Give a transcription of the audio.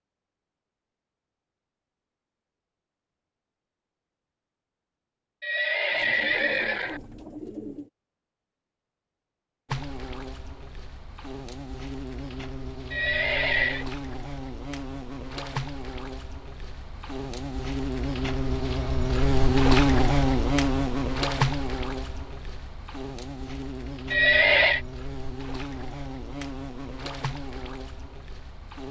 (no speech)